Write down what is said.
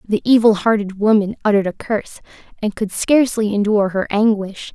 The evil-hearted woman uttered a curse, and could scarcely endure her anguish.